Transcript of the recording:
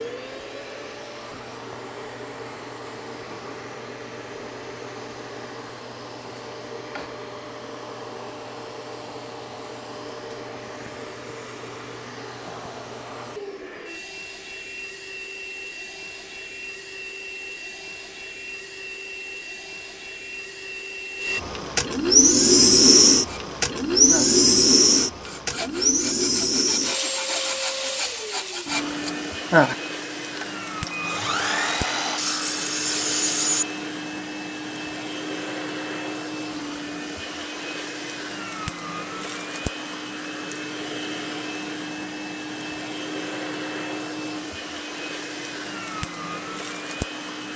(no speech)